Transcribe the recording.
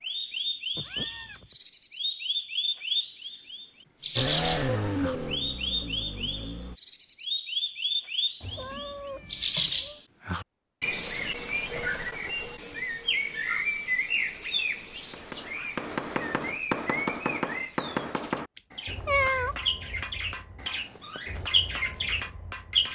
(no speech)